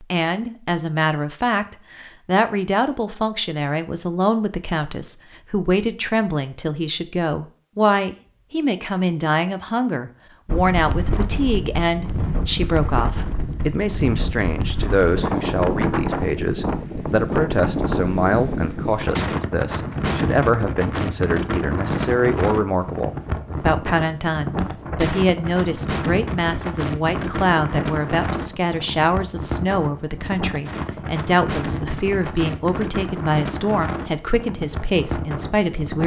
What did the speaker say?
And, as a matter of fact, that redoubtable functionary was alone with the Countess, who waited trembling till he should go. "Why, he may come in dying of hunger, worn out with fatigue, and—" She broke off. It may seem strange to those who shall read these pages that a protest so mild and cautious as this should ever have been considered either necessary or remarkable about Carentan, but he had noticed great masses of white cloud that were about to scatter showers of snow over the country, and doubtless the fear of being overtaken by a storm had quickened his pace in spite of his weariness.